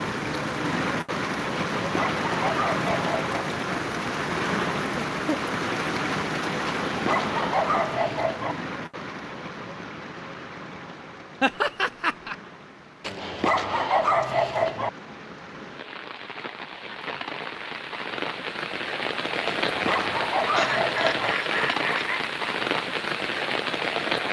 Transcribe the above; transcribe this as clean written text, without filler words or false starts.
(no speech)